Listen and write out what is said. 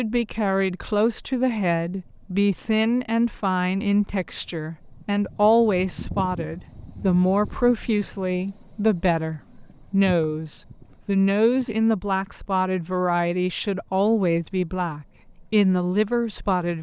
should be carried close to the head, be thin and fine in texture, and always spotted. The more profusely, the better. Nose. The nose in the black spotted variety should always be black. In the liver spotted